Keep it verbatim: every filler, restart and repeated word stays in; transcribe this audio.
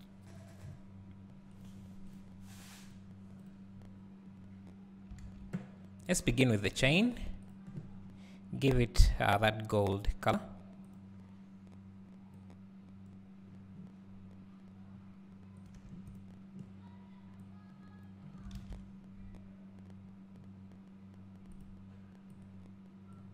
Let's begin with the chain. Give it uh, that gold color.